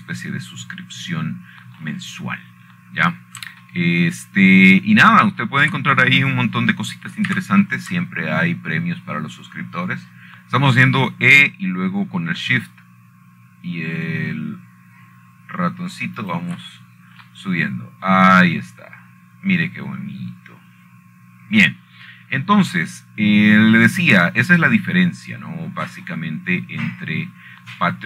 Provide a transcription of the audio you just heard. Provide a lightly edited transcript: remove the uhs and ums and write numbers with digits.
especie de suscripción mensual, ¿ya? Y nada, usted puede encontrar ahí un montón de cositas interesantes. Siempre hay premios para los suscriptores. Estamos haciendo E y luego con el Shift y el ratoncito vamos subiendo. Ahí está. Mire qué bonito. Bien. Entonces, le decía, esa es la diferencia, ¿no? Básicamente entre Patreon